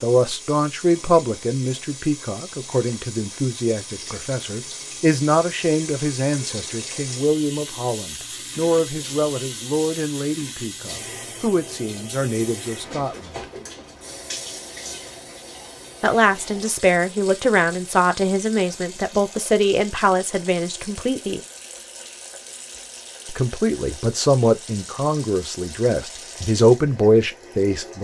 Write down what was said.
Though a staunch Republican, Mr. Peacock, according to the enthusiastic professors, is not ashamed of his ancestor, King William of Holland, nor of his relatives Lord and Lady Peacock, who it seems are natives of Scotland. At last, in despair, he looked around and saw to his amazement that both the city and palace had vanished completely. Completely, but somewhat incongruously dressed, his open boyish face